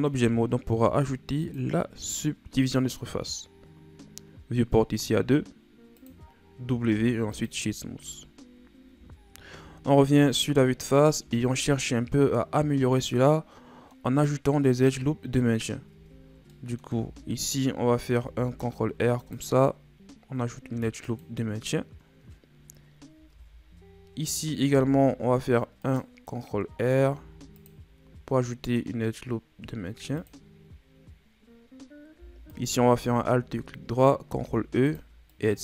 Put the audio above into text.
Objet mode, on pourra ajouter la subdivision de surface. Viewport ici à 2. W et ensuite Sheet Smooth. On revient sur la vue de face et on cherche un peu à améliorer cela en ajoutant des edge loops de maintien. Du coup, ici, on va faire un CTRL R comme ça. On ajoute une edge loop de maintien. Ici également, on va faire un CTRL R pour ajouter une edge loop de maintien. Ici, on va faire un Alt, clic droit, CTRL E.